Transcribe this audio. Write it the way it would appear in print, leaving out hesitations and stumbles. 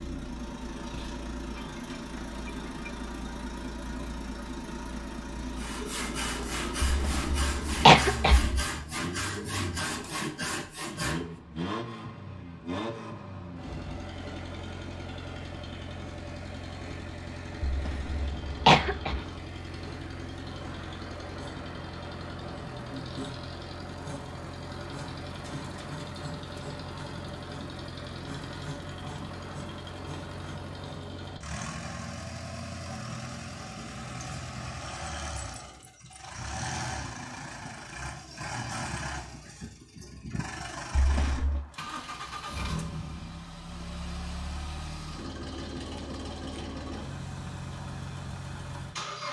(no speech)